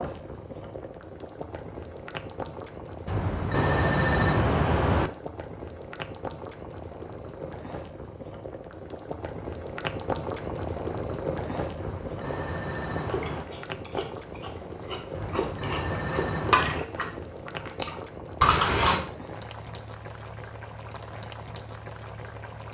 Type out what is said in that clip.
(no speech)